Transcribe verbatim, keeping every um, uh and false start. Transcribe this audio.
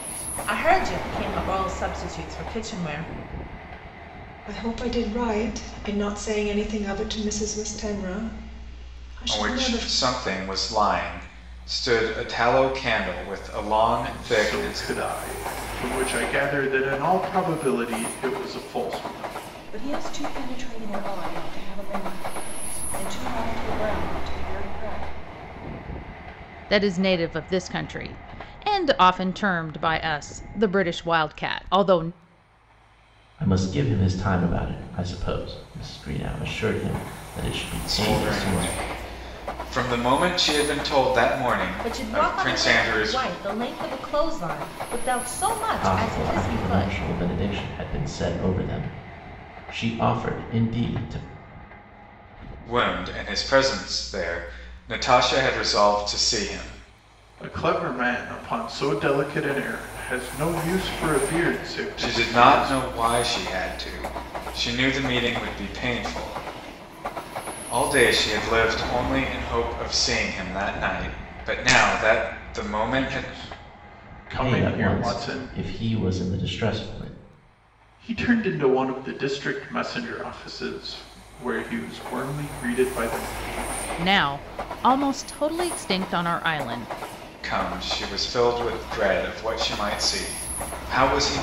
I heard you came up all substitutes for kitchenware. I hope I did right in not saying anything of it to Missus Westenra. On which never... something was lying stood a tallow candle with a long, thick... So could I, from which I gathered that in all probability it was a false one. But he has too penetrating an eye not to have a memory, and too high to the ground not to be very proud. That is native of this country, and often termed by us the British wildcat, although... I must give him his time about it, I suppose. Missus Greenow assured him that it should be painless to learn. From the moment she had been told that morning of Prince Andrew's wife the length of a clothesline without so much ah, as a Disney foot. Martial benediction had been said over them. She offered, indeed, to wound in his presence there. Natasha had resolved to see him. A clever man upon so delicate an errand has no use for a beard save to... She did not know why she had to. She knew the meeting would be painful. All day she had lived only in hope of seeing him that night, but now that the moment had... Coming hey, here, Watson. If he was in the distress point. He turned into one of the district messenger offices, where he was warmly greeted by them. Now, almost totally extinct on our island. Come, she was filled with dread of what she might see. How was he